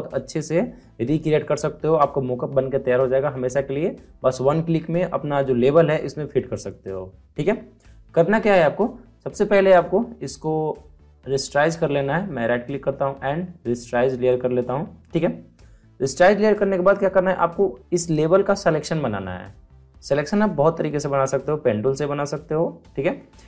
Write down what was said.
अच्छे से रिक्रिएट कर सकते हो। आपका मॉकअप बन के तैयार हो जाएगा हमेशा के लिए। बस 1 क्लिक में अपना जो लेवल है इसमें फिट कर सकते हो। ठीक है, करना क्या है आपको, सबसे पहले आपको इसको रेस्टराइज कर लेना है। मैं राइट क्लिक करता हूँ एंड रेस्टराइज लेयर कर लेता हूँ। ठीक है, रेस्टराइज लेयर करने के बाद क्या करना है, आपको इस लेवल का सिलेक्शन बनाना है। सिलेक्शन आप बहुत तरीके से बना सकते हो, पेन टूल से बना सकते हो। ठीक है,